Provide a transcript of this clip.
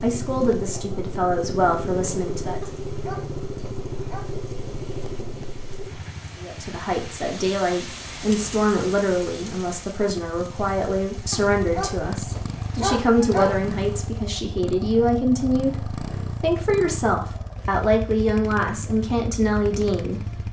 I scolded the stupid fellow as well for listening to that. To the heights at daylight and storm it literally, unless the prisoner were quietly surrendered to us. Did she come to Wuthering Heights because she hated you? I continued. Think for yourself. That likely young lass and Can't Nellie Dean